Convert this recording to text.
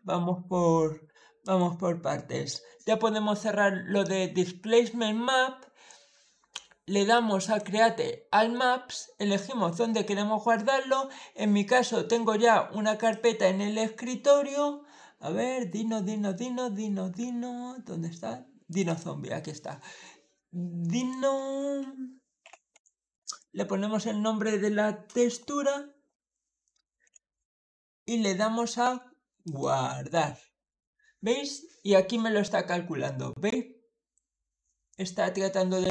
Vamos por partes. Ya podemos cerrar lo de Displacement Map. Le damos a Create All Maps, elegimos dónde queremos guardarlo. En mi caso tengo ya una carpeta en el escritorio. A ver, Dino, ¿dónde está? Dino Zombie, aquí está. Dino... Le ponemos el nombre de la textura y le damos a guardar. ¿Veis? Y aquí me lo está calculando. ¿Veis? Está tratando de